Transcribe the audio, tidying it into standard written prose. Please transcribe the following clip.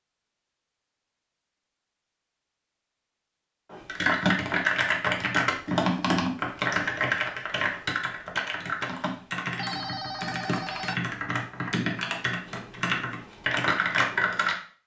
(no speech)